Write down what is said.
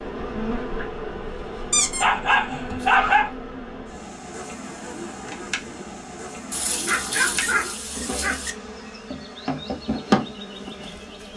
(no speech)